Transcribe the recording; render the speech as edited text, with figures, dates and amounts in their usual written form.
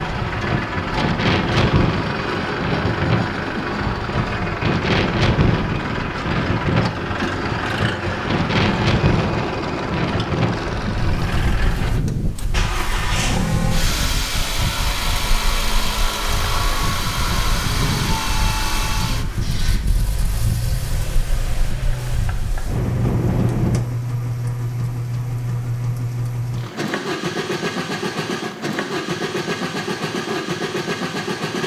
(no speech)